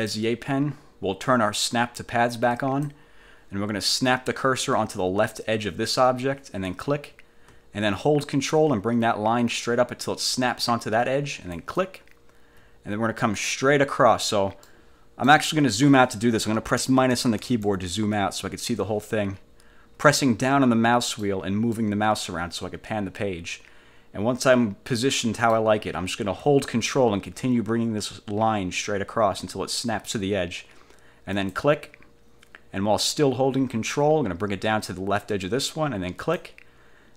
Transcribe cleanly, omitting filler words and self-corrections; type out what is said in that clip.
Bezier pen, we'll turn our snap to pads back on, and we're going to snap the cursor onto the left edge of this object and then click, and then hold Control and bring that line straight up until it snaps onto that edge and then click, and then we're going to come straight across. So I'm actually going to zoom out to do this. I'm going to press minus on the keyboard to zoom out so I can see the whole thing. Pressing down on the mouse wheel and moving the mouse around so I can pan the page. And once I'm positioned how I like it, I'm just going to hold Control and continue bringing this line straight across until it snaps to the edge. And then click. And while still holding Control, I'm going to bring it down to the left edge of this one and then click.